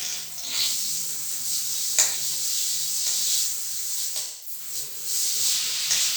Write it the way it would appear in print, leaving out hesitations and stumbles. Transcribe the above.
(no speech)